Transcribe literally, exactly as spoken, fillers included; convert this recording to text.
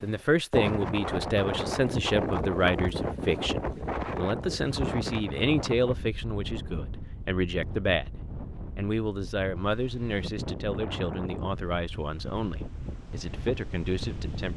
then the first thing will be to establish a censorship of the writers of fiction. We'll let the censors receive any tale of fiction which is good, and reject the bad. And we will desire mothers and nurses to tell their children the authorized ones only. Is it fit or conducive to temper